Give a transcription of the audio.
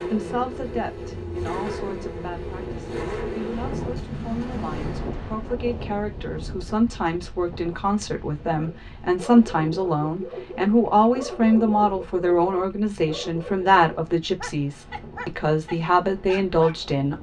themselves adept in all sorts of bad practices, they were not supposed to form an alliance with profligate characters who sometimes worked in concert with them and sometimes alone, and who always framed the model for their own organization from that of the gypsies, because the habit they indulged in